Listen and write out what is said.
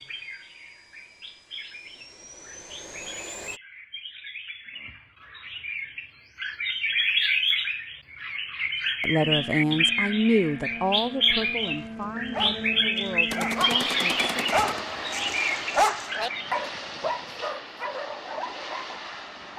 Letter of Anne's, I knew that all the purple and fine weather in the world was just